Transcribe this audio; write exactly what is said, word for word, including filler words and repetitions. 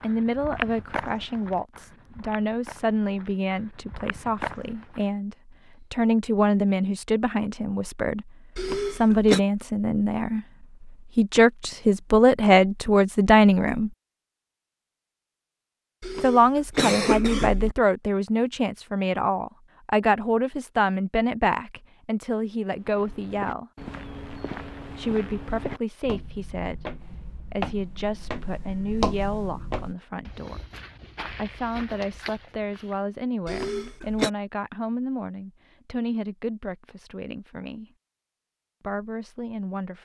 In the middle of a crashing waltz, Darno suddenly began to play softly and, turning to one of the men who stood behind him, whispered, "Somebody dancing in there." He jerked his bullet head towards the dining room. So long as Cutter had me by the throat, there was no chance for me at all. I got hold of his thumb and bent it back until he let go with a yell. She would be perfectly safe, he said, as he had just put a new Yale lock on the front door. I found that I slept there as well as anywhere, and when I got home in the morning, Tony had a good breakfast waiting for me. Barbarously and wonderfully.